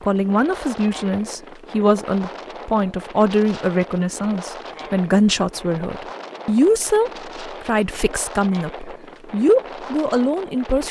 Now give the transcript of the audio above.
Calling one of his lieutenants, he was on the point of ordering a reconnaissance when gunshots were heard. "You, sir?" cried Fix, coming up. "You go alone in pursuit